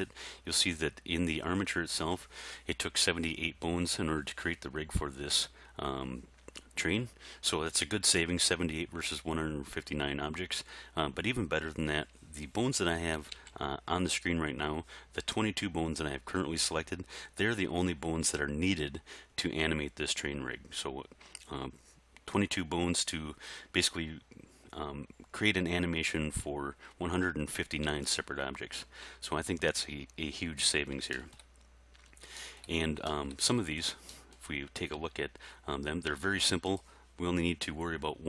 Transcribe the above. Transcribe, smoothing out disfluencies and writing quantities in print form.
You'll see that in the armature itself, it took 78 bones in order to create the rig for this train. So that's a good saving, 78 versus 159 objects. But even better than that, the bones that I have on the screen right now, the 22 bones that I have currently selected, they're the only bones that are needed to animate this train rig. So 22 bones to basically create an animation for 159 separate objects. So I think that's a huge savings here. And some of these, if we take a look at them, they're very simple. We only need to worry about